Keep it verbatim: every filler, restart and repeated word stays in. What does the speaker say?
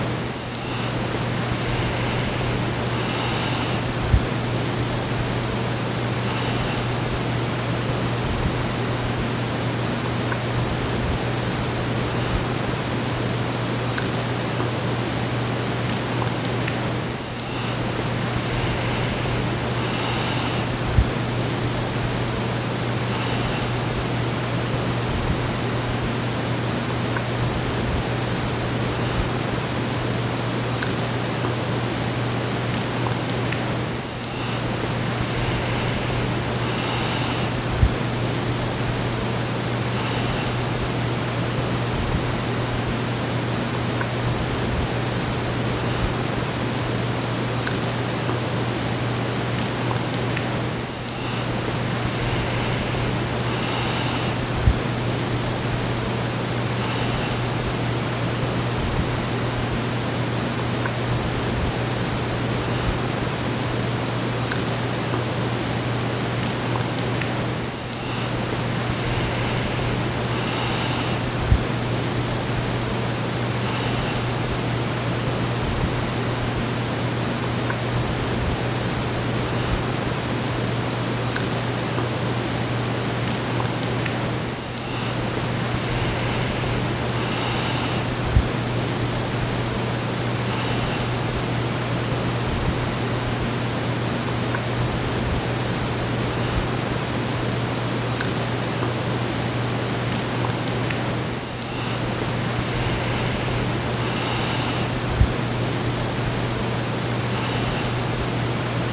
(no speech)